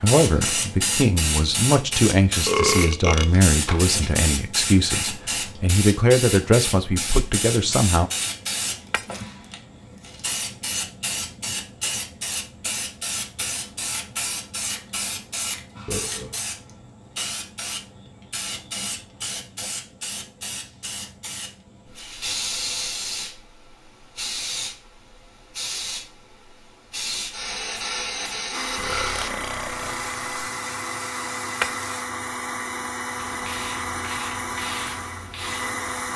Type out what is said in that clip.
However, the king was much too anxious to see his daughter married to listen to any excuses, and he declared that the dress must be put together somehow.